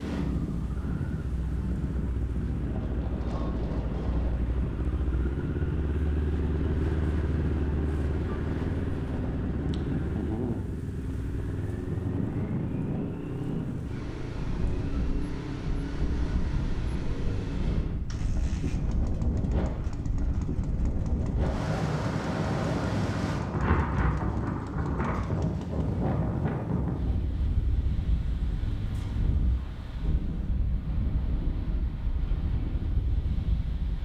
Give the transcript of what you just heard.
(no speech)